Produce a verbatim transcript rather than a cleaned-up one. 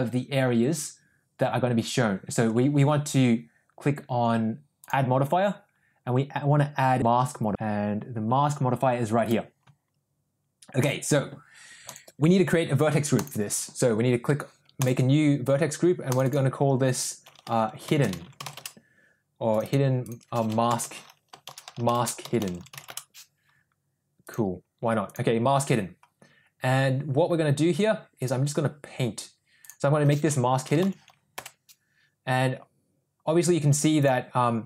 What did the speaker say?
of the areas that are going to be shown. So we, we want to click on Add Modifier, and we want to add Mask Modifier, and the Mask Modifier is right here. Okay, so we need to create a vertex group for this. So we need to click, make a new vertex group, and we're going to call this uh, Hidden, or Hidden uh, Mask, Mask Hidden. Cool, why not? Okay, Mask Hidden. And what we're going to do here is I'm just going to paint. So I'm going to make this mask hidden. And obviously you can see that um,